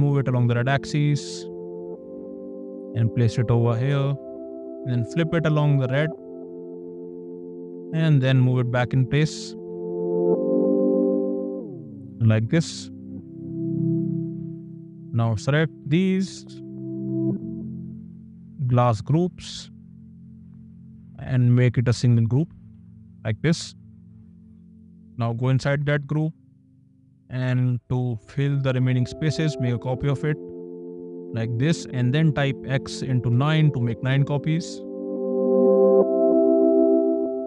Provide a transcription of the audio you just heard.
move it along the red axis and place it over here. Then flip it along the red and then move it back in place like this. Now select these glass groups and make it a single group like this. Now go inside that group, and to fill the remaining spaces, make a copy of it like this, and then type X into 9 to make 9 copies.